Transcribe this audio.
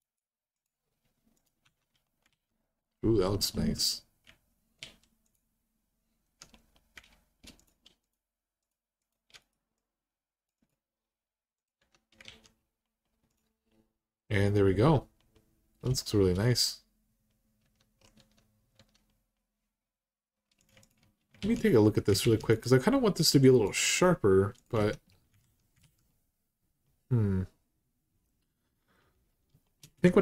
Ooh, that looks nice. And there we go. That looks really nice. Let me take a look at this really quick, because I kind of want this to be a little sharper, but... I think what